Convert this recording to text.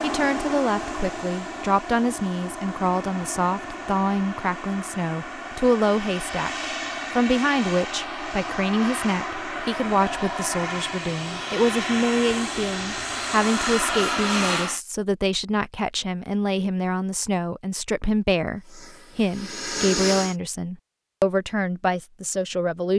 He turned to the left quickly, dropped on his knees, and crawled on the soft, thawing, crackling snow to a low haystack, from behind which, by craning his neck, he could watch what the soldiers were doing. It was a humiliating feeling, having to escape being noticed so that they should not catch him and lay him there on the snow and strip him bare. Him, Gabriel Anderson. Overturned by the social revolution.